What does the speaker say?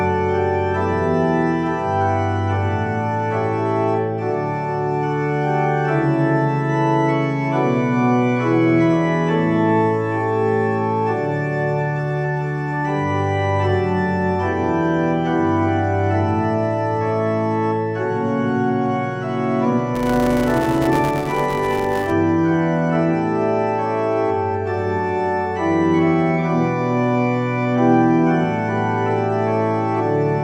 (no speech)